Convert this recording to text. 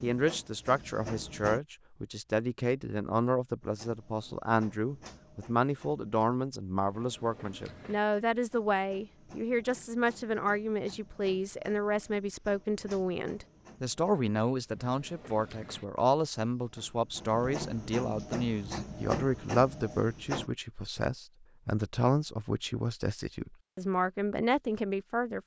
He enriched the structure of his church, which is dedicated in honor of the blessed apostle Andrew, with manifold adornments and marvelous workmanship. No, that is the way. You hear just as much of an argument as you please, and the rest may be spoken to the wind. The story we know is the township vortex, where all assemble to swap stories and deal out the news. Theodoric loved the virtues which he possessed, and the talents of which he was destitute. Markham, but nothing can be further